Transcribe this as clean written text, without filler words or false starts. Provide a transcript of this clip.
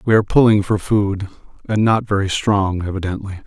We are pulling for food, and not very strong, evidently.